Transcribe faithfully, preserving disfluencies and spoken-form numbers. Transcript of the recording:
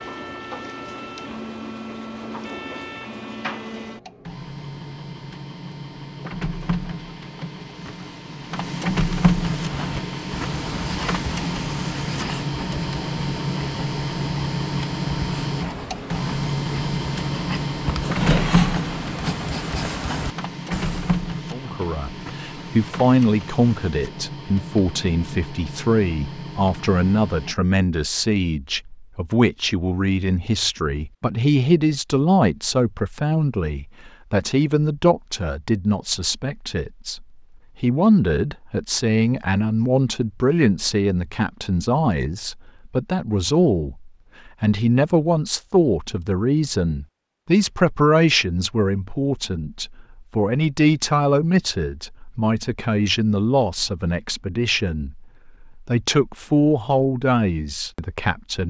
Who finally conquered it in fourteen fifty-three after another tremendous siege, of which you will read in history. But he hid his delight so profoundly that even the doctor did not suspect it. He wondered at seeing an unwanted brilliancy in the captain's eyes, but that was all, and he never once thought of the reason. These preparations were important, for any detail omitted might occasion the loss of an expedition. They took four whole days. The captain